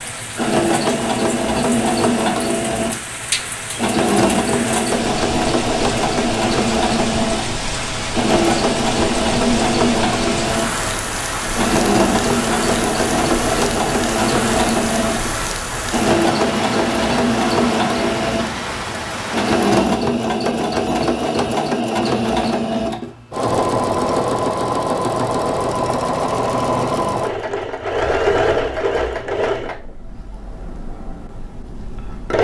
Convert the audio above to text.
(no speech)